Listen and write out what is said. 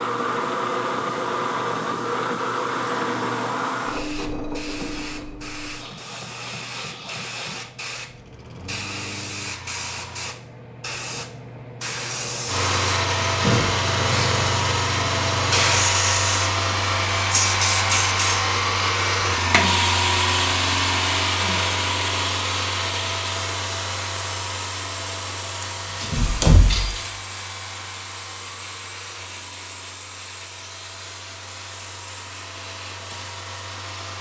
(no speech)